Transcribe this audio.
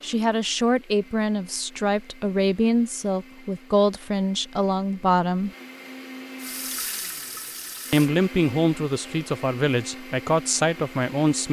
She had a short apron of striped Arabian silk with gold fringe along the bottom. I am limping home through the streets of our village. I caught sight of my own